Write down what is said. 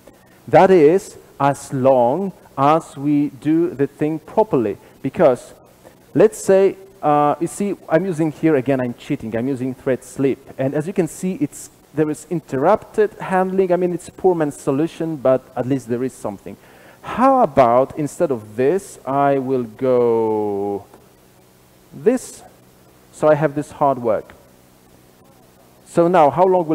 That is, as long as we do the thing properly. Because let's say, you see, I'm using here again, I'm cheating, I'm using thread sleep. And as you can see, there is interrupted handling. I mean, it's poor man's solution, but at least there is something. How about instead of this, I will go this, so I have this hard work. So now, how long will